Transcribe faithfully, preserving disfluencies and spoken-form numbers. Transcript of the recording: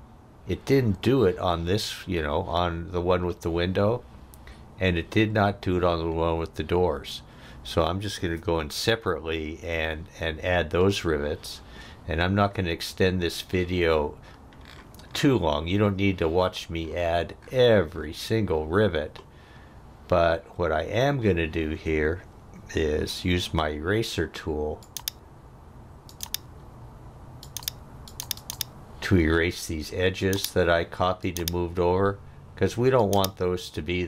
It didn't do it on this, you know, on the one with the window, and it did not do it on the one with the doors. So I'm just going to go in separately and, and add those rivets. And I'm not going to extend this video too long. You don't need to watch me add every single rivet. But what I am going to do here is use my eraser tool to erase these edges that I copied and moved over, because we don't want those to be